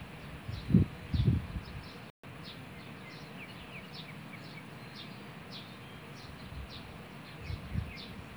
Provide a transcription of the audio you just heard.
(no speech)